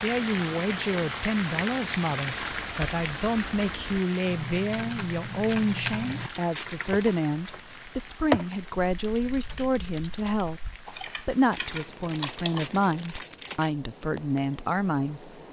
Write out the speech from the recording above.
Dare you wager $10, mother, that I don't make you lay bare your own shame? As for Ferdinand, the spring had gradually restored him to health, but not to his former frame of mind of Ferdinand Armine.